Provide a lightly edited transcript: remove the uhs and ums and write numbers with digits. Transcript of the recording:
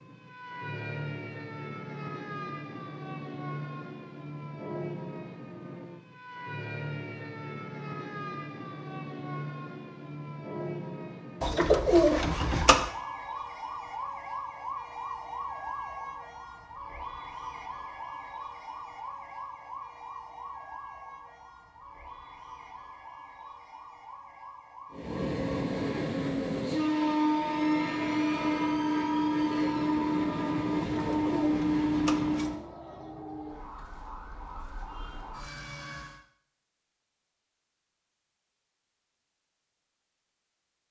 (no speech)